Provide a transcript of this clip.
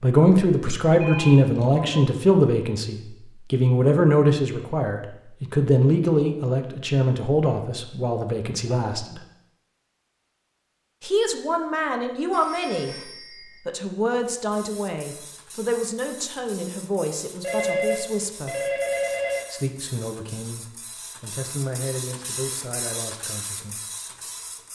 By going through the prescribed routine of an election to fill the vacancy, giving whatever notice is required, it could then legally elect a chairman to hold office while the vacancy lasted. He is one man and you are many. But her words died away, for there was no tone in her voice, it was but a hoarse whisper. Sleep soon overcame me, and testing my head against the boat side, I lost consciousness.